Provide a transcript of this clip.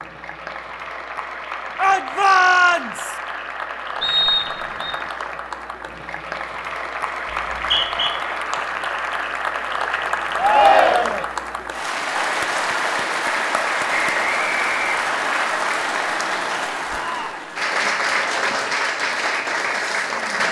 Advance!